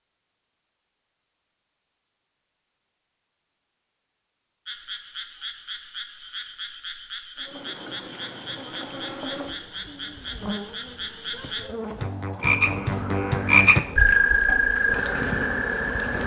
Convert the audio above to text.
(no speech)